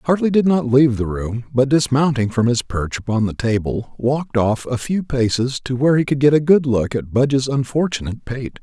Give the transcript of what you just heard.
Hartley did not leave the room, but dismounting from his perch upon the table, walked off a few paces to where he could get a good look at Budge's unfortunate pate.